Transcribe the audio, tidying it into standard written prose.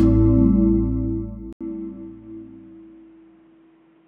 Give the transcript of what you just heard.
(no speech)